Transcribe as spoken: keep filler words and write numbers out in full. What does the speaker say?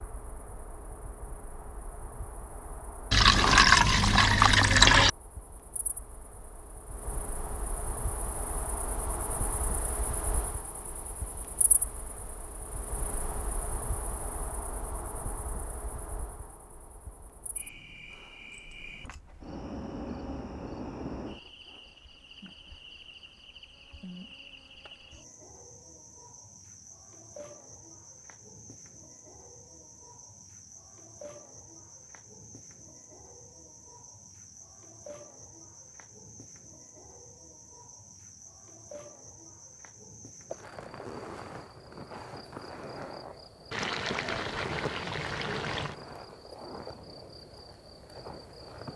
(no speech)